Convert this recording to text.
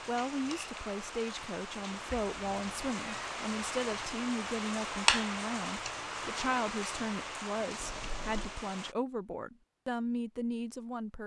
Well, we used to play stagecoach on the float while in swimming, and instead of tamely getting up and turning around, the child whose turn it was had to plunge overboard. Some meet the needs of one person.